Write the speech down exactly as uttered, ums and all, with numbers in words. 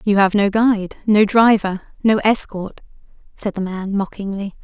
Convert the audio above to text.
"You have no guide, no driver, no escort," said the man mockingly.